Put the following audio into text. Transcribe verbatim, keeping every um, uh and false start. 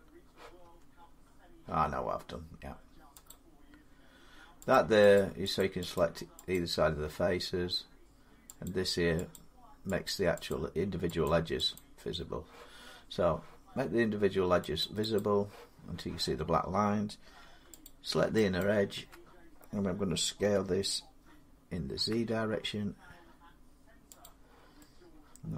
I know what I've done, yeah. That there is so you can select either side of the faces, and this here makes the actual individual edges visible. So make the individual edges visible until you see the black lines. Select the inner edge, and I'm going to scale this in the Z direction.